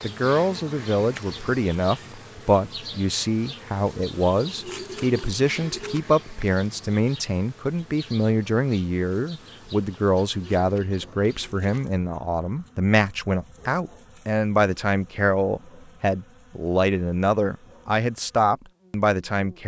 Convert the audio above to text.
The girls of the village were pretty enough, but you see how it was. He'd a position to keep up, appearance to maintain, couldn't be familiar during the year with the girls who gathered his grapes for him in the autumn. The match went out, and by the time Carol had lighted another, I had stopped. And by the time